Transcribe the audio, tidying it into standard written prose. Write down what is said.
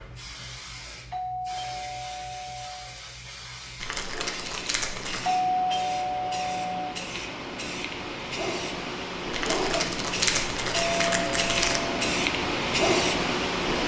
(no speech)